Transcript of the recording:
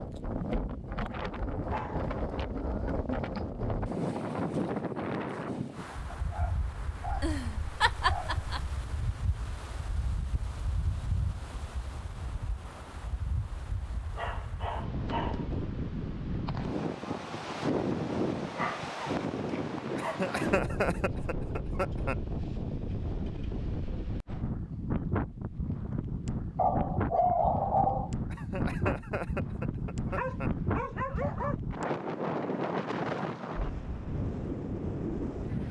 (no speech)